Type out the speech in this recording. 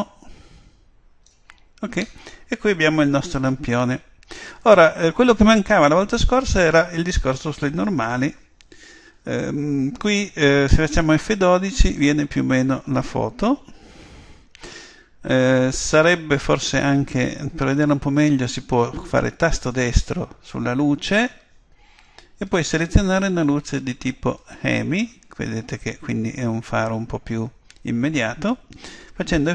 Ok, e qui abbiamo il nostro lampione. Ora, quello che mancava la volta scorsa era il discorso sulle normali. Qui se facciamo F12 viene più o meno la foto. Sarebbe forse anche, per vederla un po' meglio, si può fare tasto destro sulla luce e poi selezionare una luce di tipo Hemi. Vedete che quindi è un faro un po' più immediato. Facendo